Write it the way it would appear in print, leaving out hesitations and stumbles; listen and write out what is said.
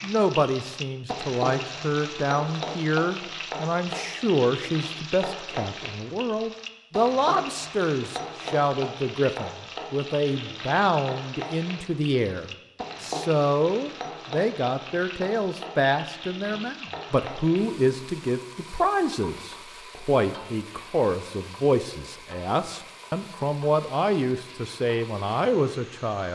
Nobody seems to like her down here, and I'm sure she's the best cat in the world." "The lobsters!" shouted the Gryphon, with a bound into the air. So they got their tails fast in their mouths. "But who is to give the prizes?" quite a chorus of voices asked. "And from what I used to say when I was a child,